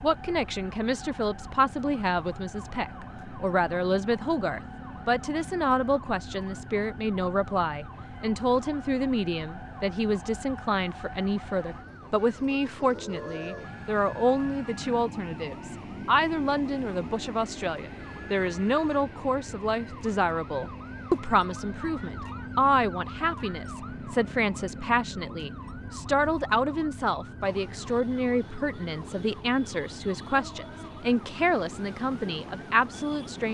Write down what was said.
What connection can Mr. Phillips possibly have with Mrs. Peck, or rather Elizabeth Hogarth? But to this inaudible question the spirit made no reply, and told him through the medium that he was disinclined for any further. But with me, fortunately, there are only the two alternatives, either London or the bush of Australia. There is no middle course of life desirable. You promise improvement. I want happiness, said Francis passionately, startled out of himself by the extraordinary pertinence of the answers to his questions, and careless in the company of absolute strangers.